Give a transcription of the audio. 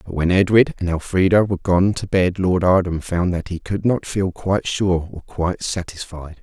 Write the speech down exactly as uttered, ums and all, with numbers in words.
But when Edred and Elfrida were gone to bed, Lord Arden found that he could not feel quite sure or quite satisfied.